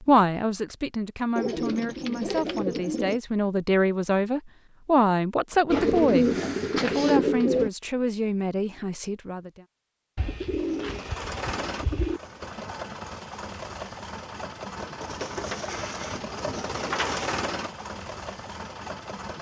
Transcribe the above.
"Why, I was expecting to come over to Ameriky myself one of these days, when all the derry was over. Why, what's up with the boy?" "If all our friends were as true as you, Maddie," I said, rather down.